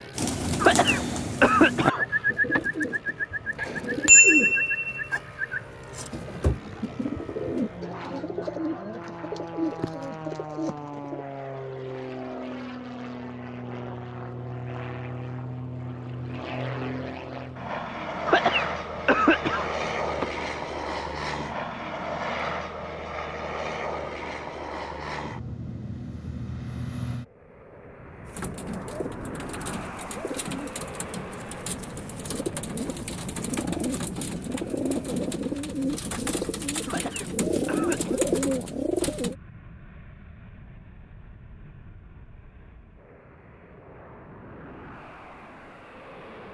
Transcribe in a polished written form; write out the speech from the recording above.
(no speech)